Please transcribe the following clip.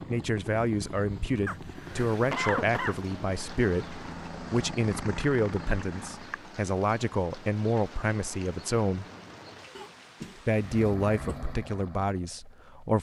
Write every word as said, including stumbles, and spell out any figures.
Nature's values are imputed to a retroactively by spirit, which in its material dependence has a logical and moral primacy of its own. The ideal life of particular bodies, or